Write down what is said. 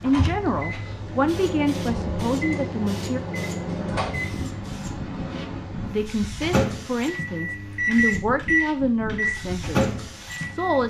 In general, one begins by supposing that the materials they consist, for instance, in the working of the nervous center. Soul is